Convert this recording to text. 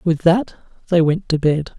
With that, they went to bed.